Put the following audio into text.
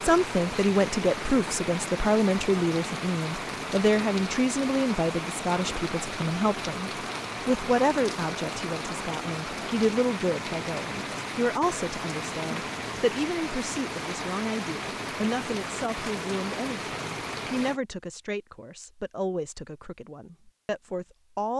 Some think that he went to get proofs against the parliamentary leaders of England of their having treasonably invited the Scottish people to come and help them. With whatever object he went to Scotland, he did little good by going. You are also to understand that even in pursuit of this wrong idea, enough in itself to have ruined anything, he never took a straight course, but always took a crooked one. Set forth all